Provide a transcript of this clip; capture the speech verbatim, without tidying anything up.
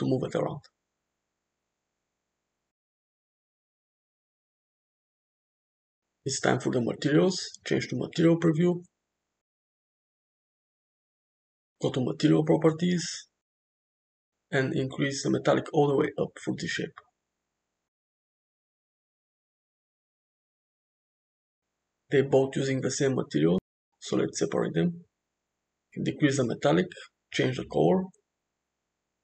to move it around. It's time for the materials. Change to material preview. Go to material properties and increase the metallic all the way up for this shape. They're both using the same material, so let's separate them. Decrease the metallic, change the color,